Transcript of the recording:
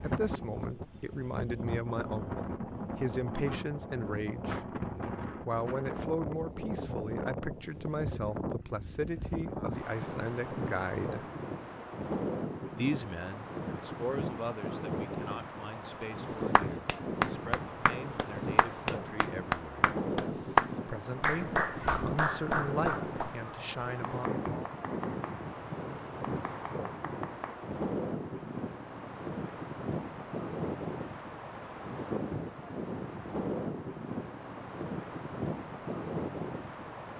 At this moment, it reminded me of my uncle, his impatience and rage, while when it flowed more peacefully, I pictured to myself the placidity of the Icelandic guide. These men, and scores of others that we cannot find space for here, spread the fame of their native country everywhere. Presently, an uncertain light began to shine upon the wall.